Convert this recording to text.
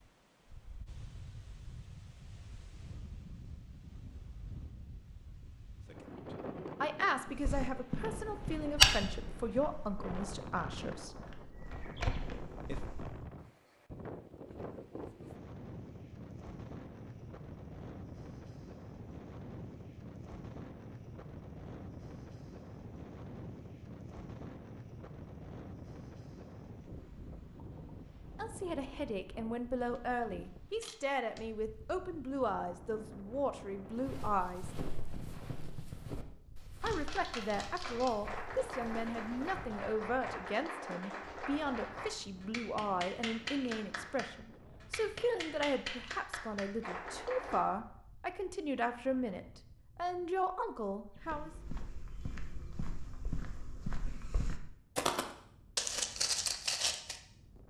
I ask because I have a personal feeling of friendship for your uncle, Mr. Ashurst. Elsie had a headache and went below early. He stared at me with open blue eyes, those watery blue eyes. I reflected that, after all, this young man had nothing overt against him, beyond a fishy blue eye and an inane expression. So feeling that I had perhaps gone a little too far, I continued after a minute. And your uncle, how is...